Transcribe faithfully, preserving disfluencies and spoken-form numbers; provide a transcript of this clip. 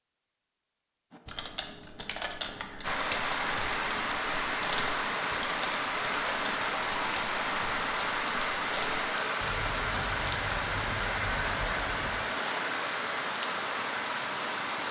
(no speech)